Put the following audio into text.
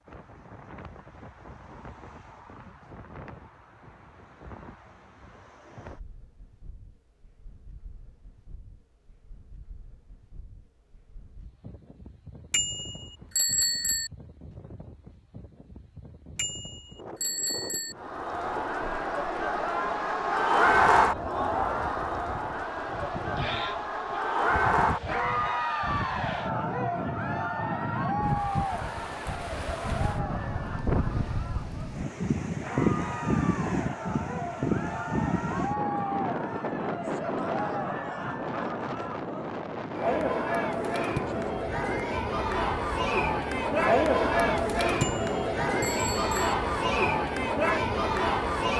(no speech)